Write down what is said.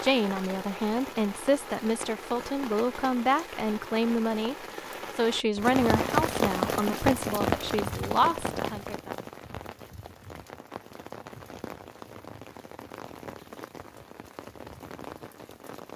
Jane, on the other hand, insists that Mr. Fulton will come back and claim the money, so she's renting her house now on the principle that she's lost $100,000.